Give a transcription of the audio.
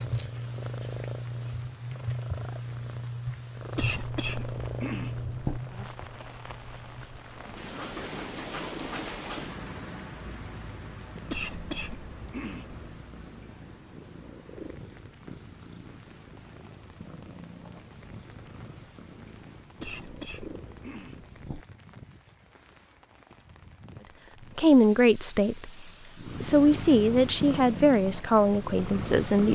Came in great state, so we see that she had various calling acquaintances in the